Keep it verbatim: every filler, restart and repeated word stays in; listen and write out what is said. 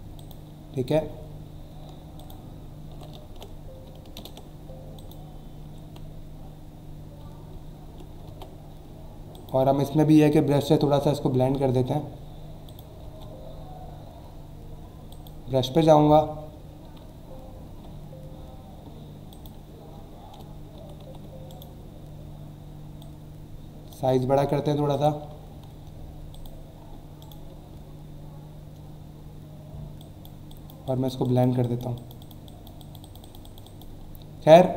ठीक है। और हम इसमें भी है कि ब्रश से थोड़ा सा इसको ब्लेंड कर देते हैं। ब्रश पे जाऊंगा, साइज बड़ा करते हैं थोड़ा सा, और मैं इसको ब्लेंड कर देता हूँ। खैर